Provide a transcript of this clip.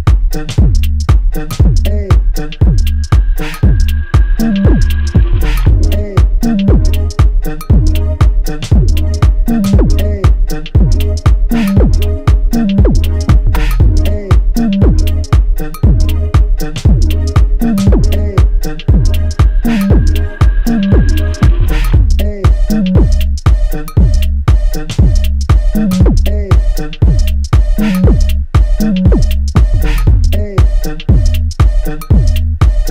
(no speech)